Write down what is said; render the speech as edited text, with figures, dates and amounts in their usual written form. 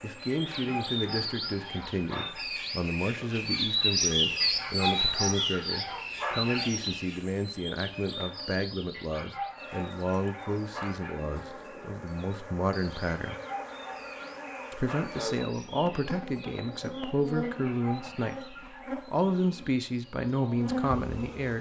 If game shooting within the district is continued, on the marshes of the Eastern Branch and on the Potomac River, common decency demands the enactment of bag limit laws and long close-season laws of the most modern pattern. To prevent the sale of all protected game except plover, curlew, and snipe, all of them species by no means common in the arid